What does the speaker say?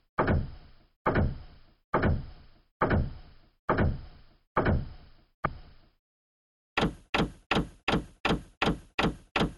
(no speech)